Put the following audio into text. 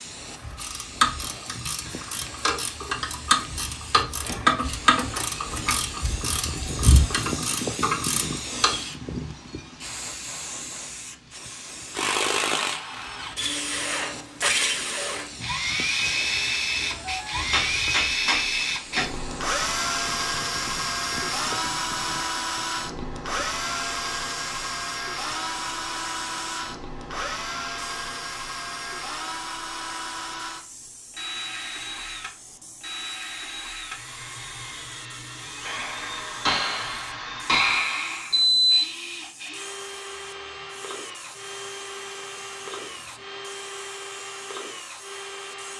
(no speech)